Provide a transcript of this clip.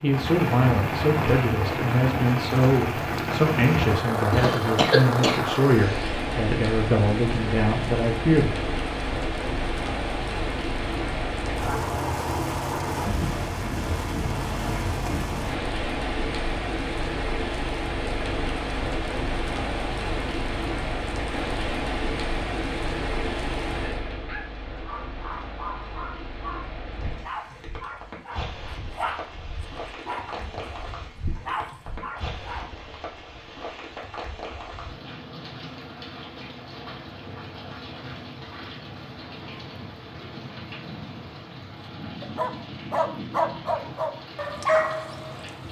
He's so violent, so prejudiced, and has been so anxious on behalf of his friend Mr. Sawyer and Arabella looking down that I feared.